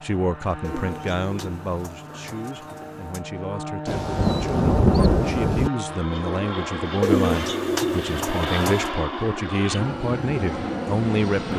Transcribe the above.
She wore cotton print gowns and bulged shoes, and when she lost her temper with children, she abused them in the language of the borderlands, which is part English, part Portuguese, and part native, only representing